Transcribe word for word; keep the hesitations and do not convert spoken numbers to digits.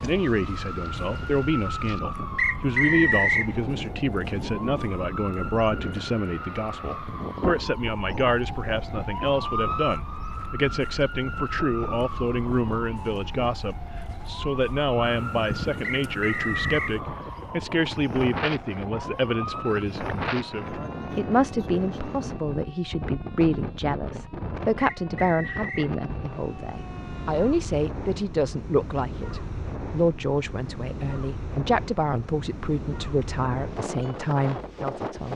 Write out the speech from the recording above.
At any rate, he said to himself, there will be no scandal. He was relieved also because Mister Tebrick had said nothing about going abroad to disseminate the gospel, for it set me on my guard as perhaps nothing else would have done, against accepting for true all floating rumor and village gossip, so that now I am by second nature a true skeptic, and scarcely believe anything unless the evidence for it is conclusive. It must have been impossible that he should be really jealous, though Captain De Baron had been there the whole day. I only say that he doesn't look like it. Lord George went away early, and Jack De Baron thought it prudent to retire at the same time, Delta Tom.